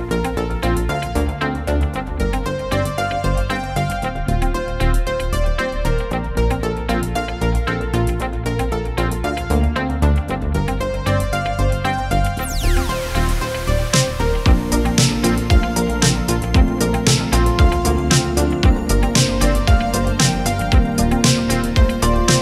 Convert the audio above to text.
(no speech)